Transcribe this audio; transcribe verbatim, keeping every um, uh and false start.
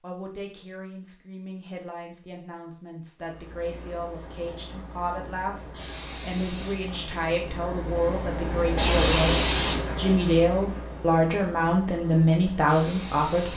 About they carrying screaming headlines the announcements that the Grey Seal was caged in pod at last, an enraged Tyke told the world that the Great Seal was Jimmie Dale, larger amount than the many thousands offered